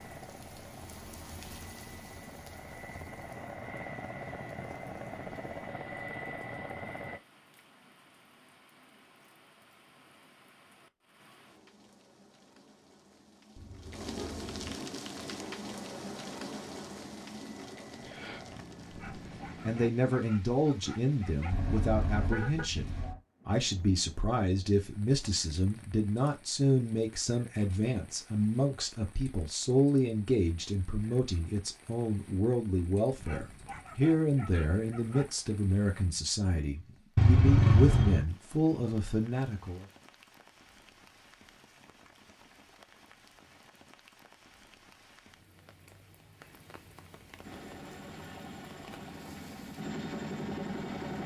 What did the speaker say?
And they never indulge in them without apprehension. I should be surprised if mysticism did not soon make some advance amongst a people solely engaged in promoting its own worldly welfare. Here and there, in the midst of American society, we meet with men full of a fanatical